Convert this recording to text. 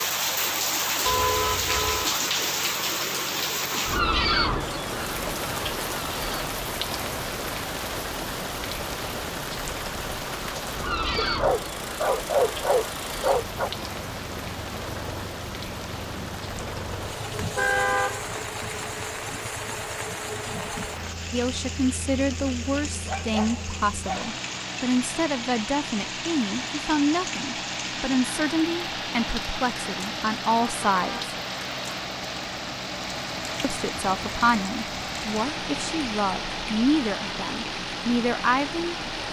Yosha considered the worst thing possible, but instead of a definite aim, he found nothing but uncertainty and perplexity on all sides. It forced itself upon him. What if she loved neither of them, neither Ivan